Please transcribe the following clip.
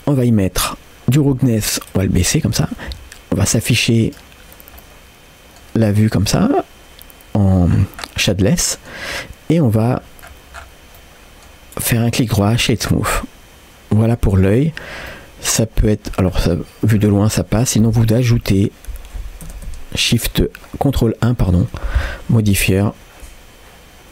on va y mettre du roughness, on va le baisser comme ça, on va s'afficher la vue comme ça, en shadless, et on va faire un clic droit, shade smooth. Voilà pour l'œil. Ça peut être, alors ça, vu de loin ça passe, sinon vous ajoutez Shift, CTRL 1 pardon, modifier,